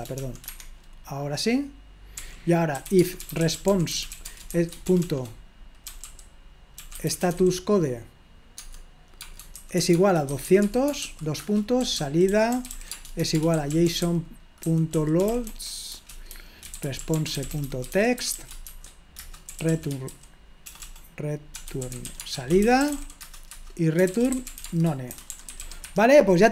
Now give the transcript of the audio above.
Perdón. Ahora sí. Y ahora if response punto status code es igual a 200, 2 puntos, salida es igual a json.loads response.text return salida y return none. Vale, pues ya